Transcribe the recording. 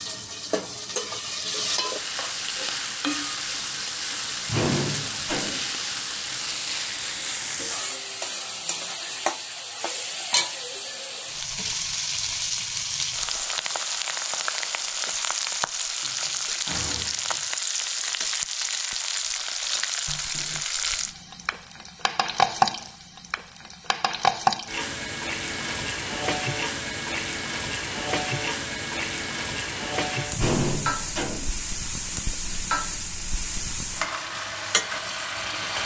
(no speech)